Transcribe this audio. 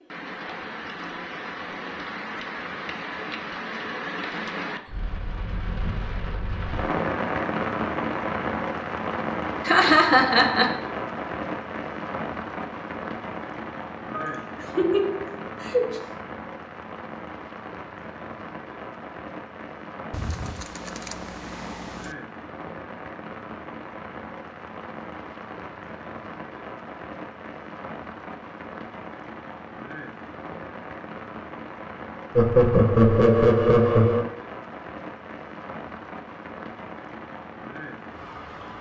(no speech)